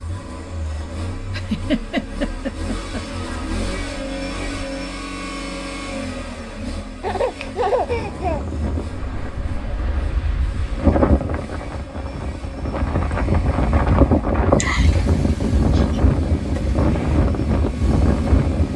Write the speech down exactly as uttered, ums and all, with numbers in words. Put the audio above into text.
(no speech)